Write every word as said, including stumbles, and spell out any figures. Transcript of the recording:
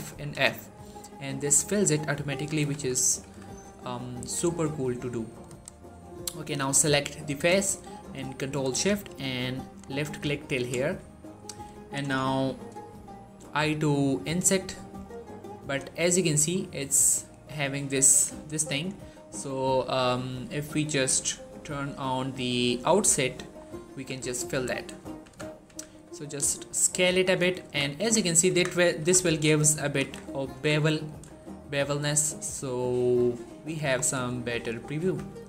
in F, and this fills it automatically, which is um, super cool to do. Okay, now select the face and Control Shift and left click till here, and now I do insect, but as you can see it's having this this thing. So um, if we just turn on the outset, we can just fill that. So just scale it a bit, and as you can see that this will gives a bit of bevel bevelness, so we have some better preview.